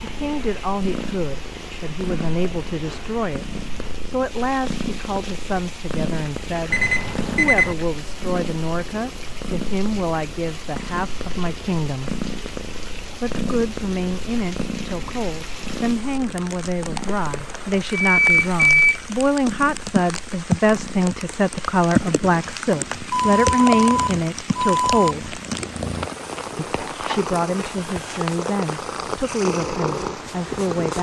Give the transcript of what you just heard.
The king did all he could, but he was unable to destroy it. So at last he called his sons together and said, "Whoever will destroy the Norka, to him will I give the half of my kingdom. Let the goods remain in it till cold, then hang them where they will dry. They should not be wrung. Boiling hot suds is the best thing to set the color of black silk. Let it remain in it till cold." She brought him to his journey's end, took leave of him, and flew away back.